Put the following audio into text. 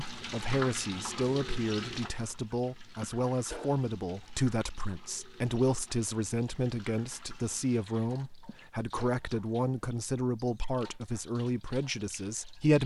of heresy still appeared detestable as well as formidable to that prince, and whilst his resentment against the See of Rome had corrected one considerable part of his early prejudices, he had